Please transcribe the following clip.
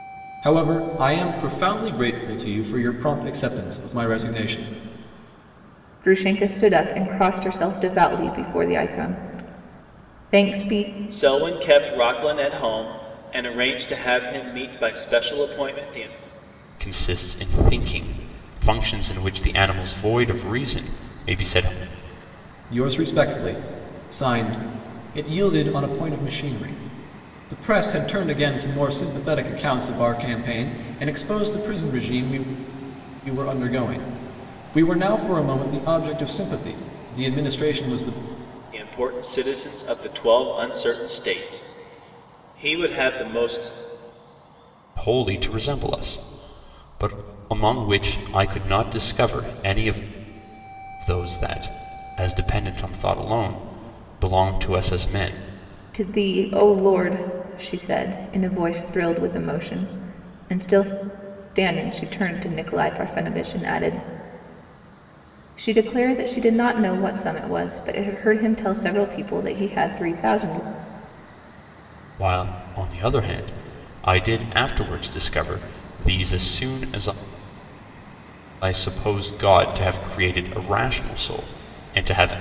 However, I am profoundly grateful to you for your prompt acceptance of my resignation. Grushenka stood up and crossed herself devoutly before the icon. Thanks be. Selwyn kept Rocklin at home and arranged to have him meet by special appointment. The consists in thinking, functions in which the animals void of reason may be said. Yours respectfully, signed, It Yielded on a Point of Machinery. The press had turned again to more sympathetic accounts of our campaign and exposed the prison regime we were undergoing. We were now for a moment the object of sympathy. The administration was the important citizens of the 12 uncertain states. He would have the most wholly to resemble us, but among which I could not discover any of those that, as dependent on thought alone, belonged to us as men. To thee, O Lord, she said, in a voice thrilled with emotion, and still standing she turned to Nikolai Parfenovitch and added, she declared that she did not know what sum it was, but had heard him tell several people that he had 3,000. While, on the other hand, I did afterwards discover these as soon as I supposed God to have created a rational soul, and to have